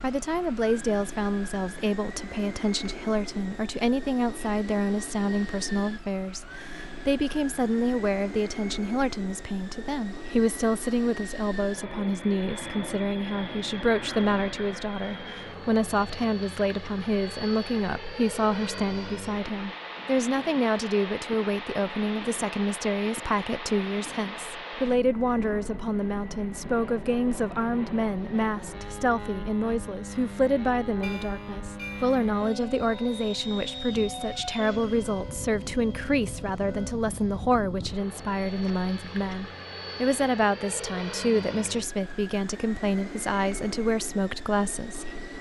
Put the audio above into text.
By the time the Blaisdells found themselves able to pay attention to Hillerton or to anything outside their own astounding personal affairs, they became suddenly aware of the attention Hillerton was paying to them. He was still sitting with his elbows upon his knees, considering how he should broach the matter to his daughter, when a soft hand was laid upon his, and looking up, he saw her standing beside him. There was nothing now to do but to await the opening of the second mysterious packet 2 years hence. Belated wanderers upon the mountain spoke of gangs of armed men, masked, stealthy, and noiseless, who flitted by them in the darkness. Fuller knowledge of the organization which produced such terrible results served to increase rather than to lessen the horror which it inspired in the minds of men. It was at about this time, too, that Mr. Smith began to complain of his eyes and to wear smoked glasses.